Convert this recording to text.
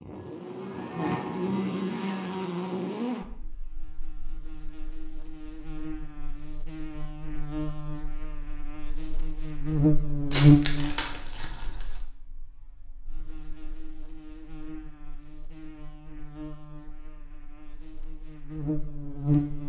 (no speech)